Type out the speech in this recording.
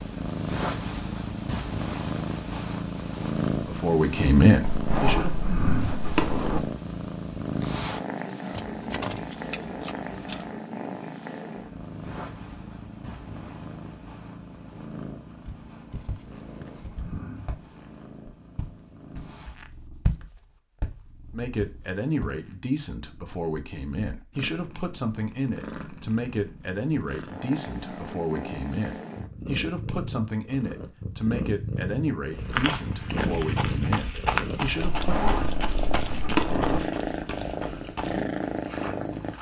before we came in. You sure? Make it, at any rate, decent before we came in. He should have put something in it to make it, at any rate, decent before we came in. He should have put something in it to make it, at any rate, decent before we came in. He should have put...